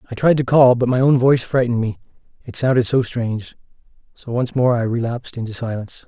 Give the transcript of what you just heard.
I tried to call, but my own voice frightened me. It sounded so strange. So once more I relapsed into silence.